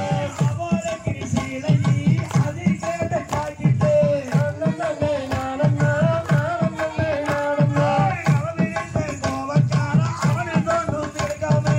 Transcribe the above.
(no speech)